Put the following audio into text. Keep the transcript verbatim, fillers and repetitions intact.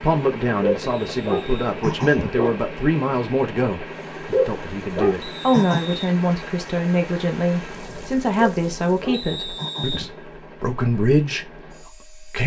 Tom looked down and saw the signal put up, which meant that there were but three miles more to go. He felt that he could do it. "Oh no," returned Monte Cristo negligently. "Since I have this, I will keep it." "Bricks? Broken bridge?